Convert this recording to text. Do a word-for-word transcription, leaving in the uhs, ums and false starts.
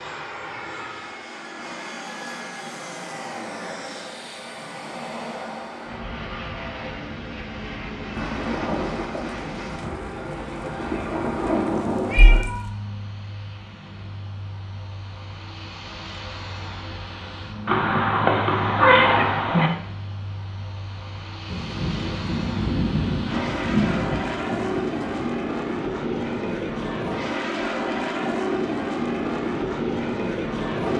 (no speech)